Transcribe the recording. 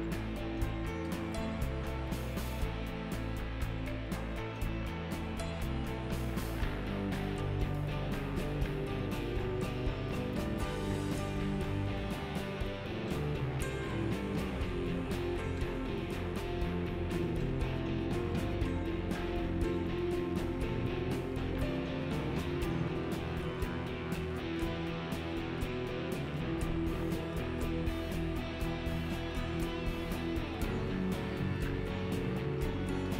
(no speech)